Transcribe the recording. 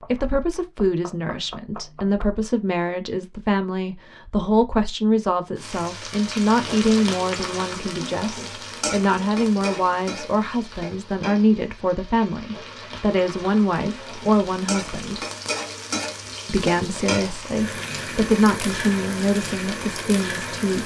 If the purpose of food is nourishment, and the purpose of marriage is the family, the whole question resolves itself into not eating more than one can digest, and not having more wives or husbands than are needed for the family. That is, one wife or one husband. Began seriously, but did not continue, noticing that this theme was too